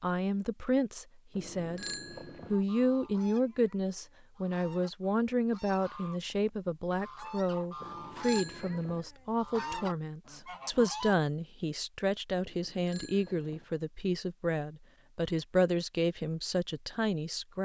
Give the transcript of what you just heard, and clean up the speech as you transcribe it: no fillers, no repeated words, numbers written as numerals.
"I am the Prince," he said, "who you in your goodness, when I was wandering about in the shape of a black crow, freed from the most awful torments." When this was done he stretched out his hand eagerly for the piece of bread, but his brothers gave him such a tiny scrap.